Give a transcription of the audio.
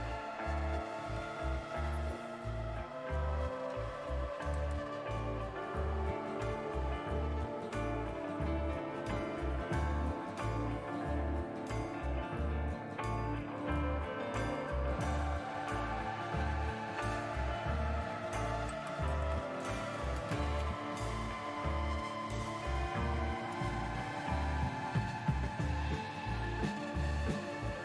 (no speech)